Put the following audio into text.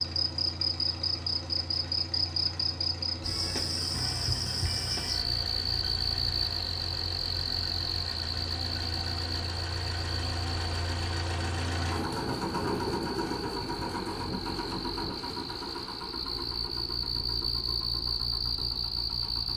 (no speech)